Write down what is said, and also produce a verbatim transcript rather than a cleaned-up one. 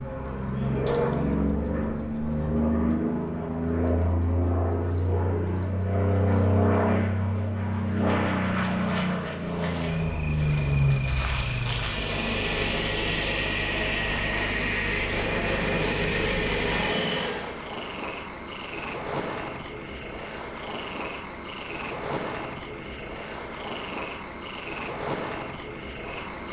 (no speech)